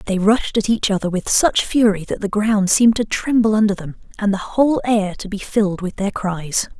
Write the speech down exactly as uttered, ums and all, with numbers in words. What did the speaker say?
They rushed at each other with such fury that the ground seemed to tremble under them, and the whole air to be filled with their cries.